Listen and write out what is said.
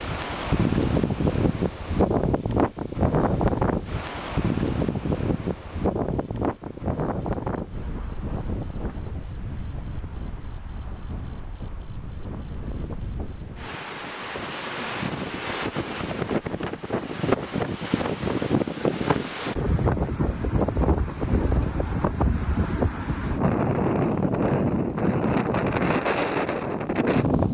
(no speech)